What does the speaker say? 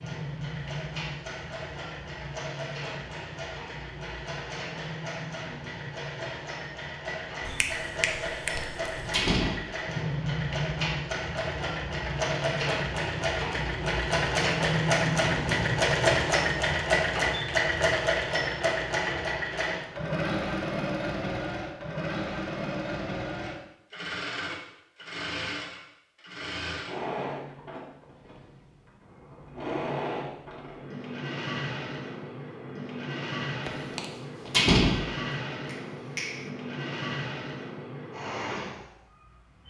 (no speech)